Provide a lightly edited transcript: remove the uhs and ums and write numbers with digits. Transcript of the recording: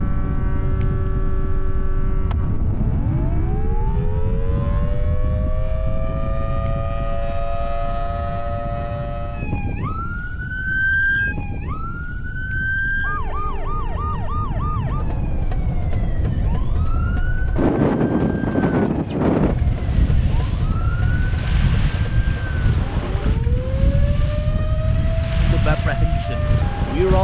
The Beprehension. We're